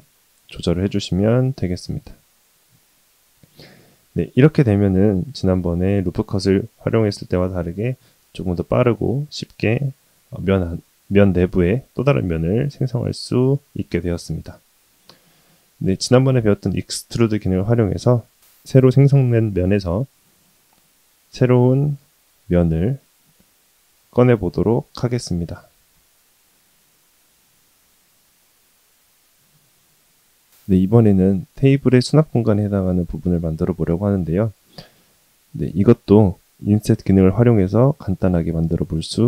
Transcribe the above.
조절을 해주시면 되겠습니다. 네, 이렇게 되면은 지난번에 루프컷을 활용했을 때와 다르게 조금 더 빠르고 쉽게 면 내부에 또 다른 면을 생성할 수 있게 되었습니다. 네, 지난번에 배웠던 익스트루드 기능을 활용해서 새로 생성된 면에서 새로운 면을 꺼내 보도록 하겠습니다. 네, 이번에는 테이블의 수납 공간에 해당하는 부분을 만들어 보려고 하는데요. 네, 이것도 인셋 기능을 활용해서 간단하게 만들어 볼 수